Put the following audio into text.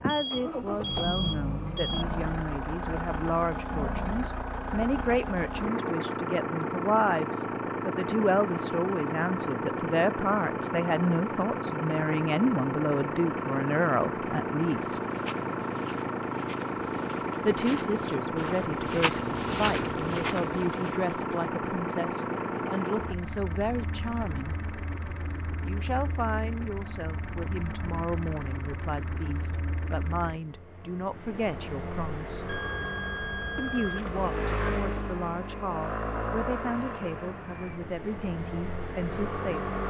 As it was well known that these young ladies would have large fortunes, many great merchants wished to get them for wives; but the two eldest always answered that for their parts they had no thoughts of marrying anyone below a duke or an earl at least. The two sisters were ready to burst with spite when they saw Beauty dressed like a princess, and looking so very charming. "You shall find yourself with him to morrow morning," replied the Beast, "but mind, do not forget your promise." And Beauty walked towards the large hall, where they found a table covered with every dainty, and two plates